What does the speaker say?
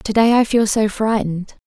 Today I feel so frightened.